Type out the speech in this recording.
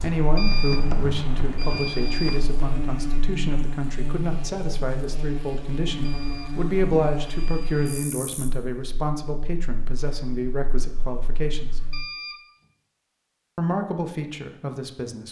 Anyone who, wishing to publish a treatise upon the constitution of the country, could not satisfy this threefold condition, would be obliged to procure the endorsement of a responsible patron possessing the requisite qualifications. A remarkable feature of this business